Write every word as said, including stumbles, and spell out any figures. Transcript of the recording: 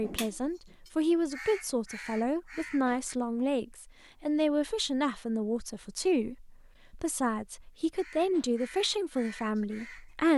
very pleasant, for he was a good sort of fellow, with nice long legs, and there were fish enough in the water for two. Besides, he could then do the fishing for the family,